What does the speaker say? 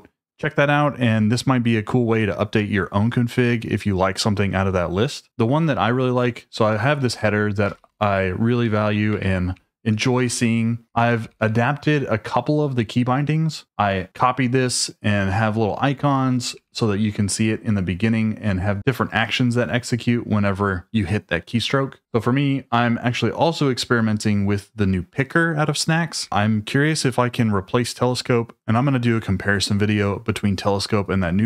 check that out, and this might be a cool way to update your own config if you like something out of that list. The one that I really like, so I have this header that I really value and enjoy seeing. I've adapted a couple of the key bindings. I copied this and have little icons so that you can see it in the beginning and have different actions that execute whenever you hit that keystroke. So for me, I'm actually also experimenting with the new picker out of Snax. I'm curious if I can replace Telescope, and I'm going to do a comparison video between Telescope and that new